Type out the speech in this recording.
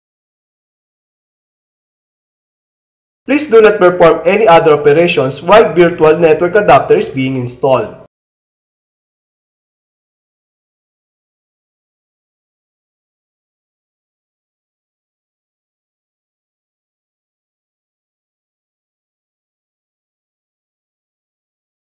Please do not perform any other operations while virtual network adapter is being installed.